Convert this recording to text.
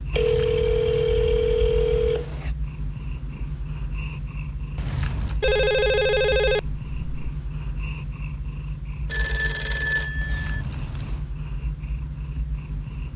(no speech)